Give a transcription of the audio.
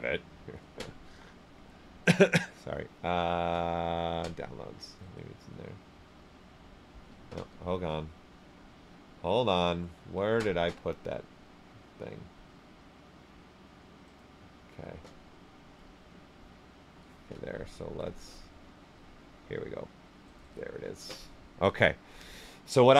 it. Sorry. Downloads. Maybe it's in there. Oh, hold on. Hold on. Where did I put that thing? Okay. Okay, there. So let's... Here we go. There it is. Okay. So what